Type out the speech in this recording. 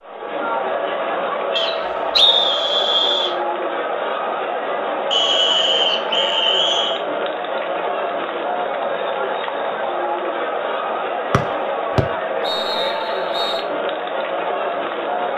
(no speech)